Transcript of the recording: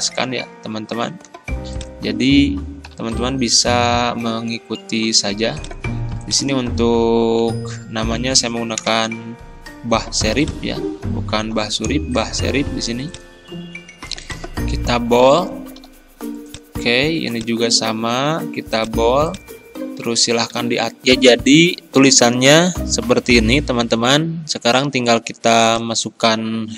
jelaskan ya teman-teman. Jadi teman-teman bisa mengikuti saja. Di sini untuk namanya saya menggunakan bah serif ya, bukan bah surif, bah serif di sini. Kita bold. Oke, ini juga sama, kita bold. Terus silahkan diatur. Ya, jadi tulisannya seperti ini teman-teman. Sekarang tinggal kita masukkan